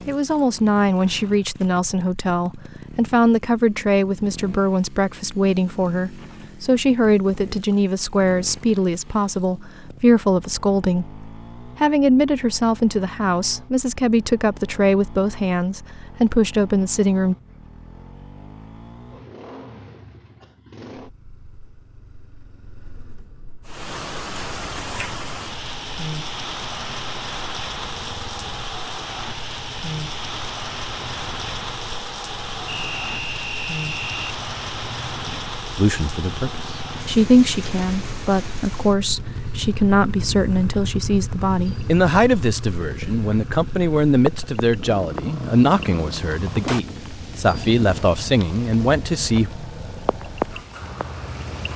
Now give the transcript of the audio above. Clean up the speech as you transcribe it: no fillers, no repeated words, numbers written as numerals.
It was almost 9 when she reached the Nelson Hotel and found the covered tray with Mr. Berwin's breakfast waiting for her, so she hurried with it to Geneva Square as speedily as possible, fearful of a scolding. Having admitted herself into the house, Mrs. Kebby took up the tray with both hands and pushed open the sitting room. Solution for the purpose. She thinks she can, but, of course, she cannot be certain until she sees the body. In the height of this diversion, when the company were in the midst of their jollity, a knocking was heard at the gate. Safie left off singing and went to see